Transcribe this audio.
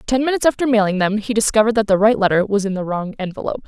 10 minutes after mailing them, he discovered that the right letter was in the wrong envelope.